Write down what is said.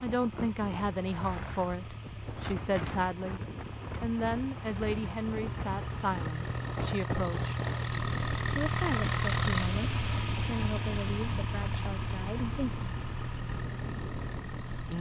"I don't think I have any heart for it," she said sadly, and then, as Lady Henry sat silent, she approached. He was silent for a few moments, turning over the leaves of Bradshaw Guide and thinking.